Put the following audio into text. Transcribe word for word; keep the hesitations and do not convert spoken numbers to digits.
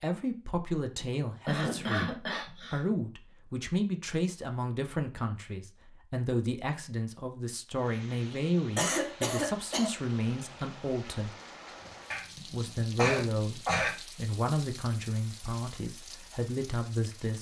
Every popular tale has its root, a root which may be traced among different countries, and though the accidents of the story may vary, yet the substance remains unaltered. Was then very low, and one of the conjuring parties had lit up this disc